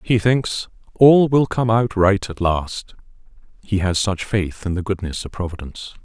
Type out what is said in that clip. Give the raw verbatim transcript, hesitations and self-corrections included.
He thinks all will come out right at last. He has such faith in the goodness of Providence.